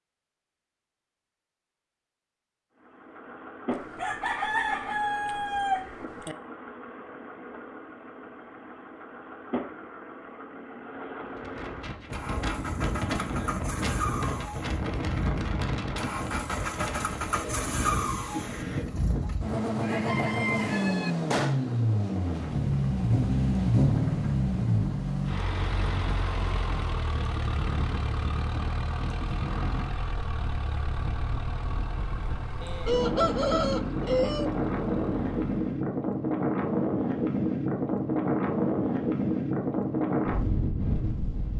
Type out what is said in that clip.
(no speech)